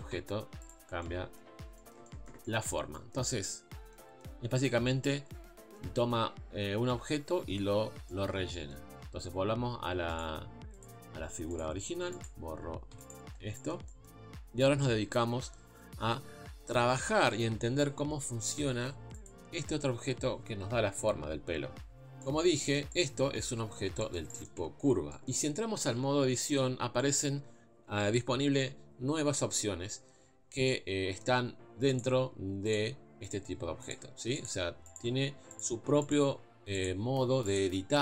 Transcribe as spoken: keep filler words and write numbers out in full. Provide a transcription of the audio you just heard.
objeto cambia la forma. Entonces es básicamente toma eh, un objeto y lo, lo rellena. Entonces volvamos a la, a la figura original, borro esto y ahora nos dedicamos a trabajar y entender cómo funciona este otro objeto que nos da la forma del pelo. Como dije, esto es un objeto del tipo curva y si entramos al modo edición aparecen uh, disponibles nuevas opciones que eh, están dentro de este tipo de objeto, ¿sí? O sea, tiene su propio eh, modo de editar